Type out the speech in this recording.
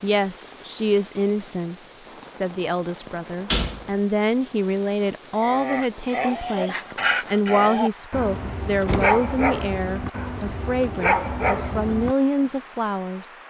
"Yes, she is innocent," said the eldest brother, and then he related all that had taken place, and while he spoke there rose in the air a fragrance as from millions of flowers.